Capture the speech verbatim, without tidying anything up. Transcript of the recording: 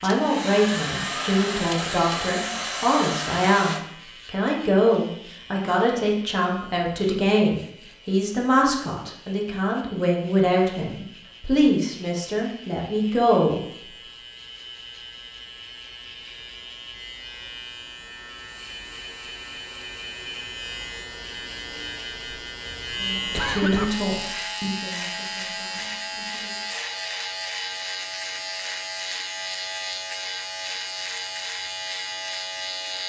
"I'm all right, ma'am," June told the doctor. "Honest, I am. Can I go? I got to take Champ out to the game. He's the mascot, and they can't win without him. Please, mister, let me go." June told